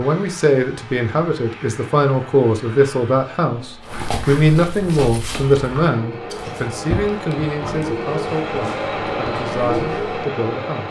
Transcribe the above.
When we say that to be inhabited is the final cause of this or that house, we mean nothing more than that a man, conceiving the conveniences of household life, had a desire to build a house.